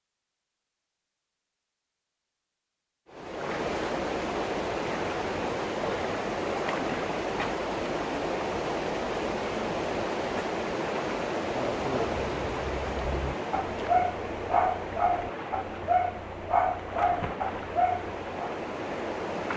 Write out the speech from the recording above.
(no speech)